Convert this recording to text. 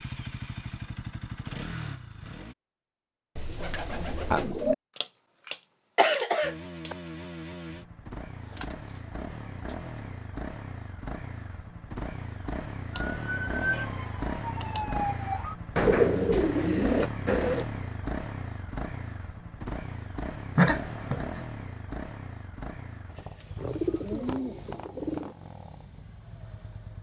Uh,